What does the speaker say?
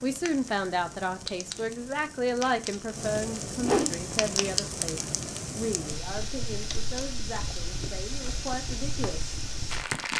We soon found out that our tastes were exactly alike in preferring the country to every other place. Really, our opinions were so exactly the same, it was quite ridiculous.